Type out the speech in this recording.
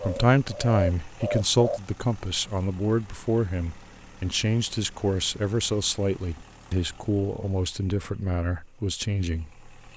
From time to time he consulted the compass on the board before him, and changed his course ever so slightly. His cool, almost indifferent manner was changing.